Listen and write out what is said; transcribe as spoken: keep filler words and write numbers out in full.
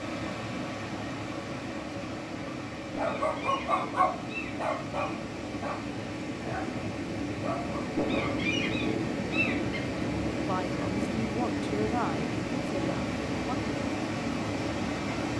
Bycoms, you want to arrive.